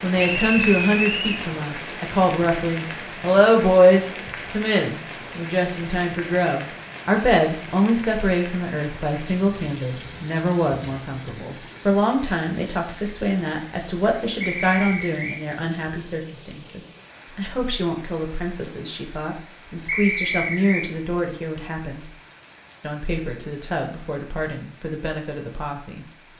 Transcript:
When they had come to 100 feet from us, I called roughly, "Hello, boys! Come in. We're just in time for grub." Our bed, only separated from the earth by a single canvas, never was more comfortable. For a long time they talked this way and that as to what they should decide on doing in their unhappy circumstances. "I hope she won't kill the princesses," she thought, and squeezed herself nearer to the door to hear what happened. On paper to the tub before departing, for the benefit of the posse.